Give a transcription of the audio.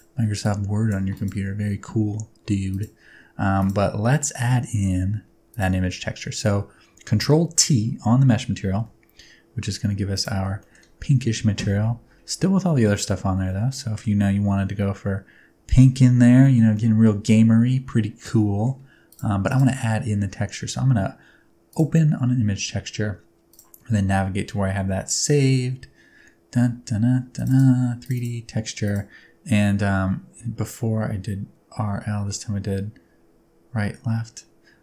Microsoft Word on your computer. Very cool, dude. But let's add in that image texture. So Control-T on the mesh material, which is going to give us our pinkish material. Still with all the other stuff on there though. So if you know you wanted to go for pink in there, you know, getting real gamery, pretty cool. But I want to add in the texture. So I'm going to open on an image texture and then navigate to where I have that saved. 3D texture. And before I did RL, this time I did right, left.